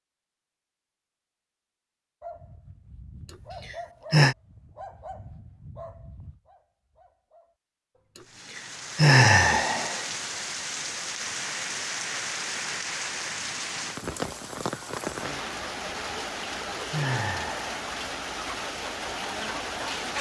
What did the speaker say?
(no speech)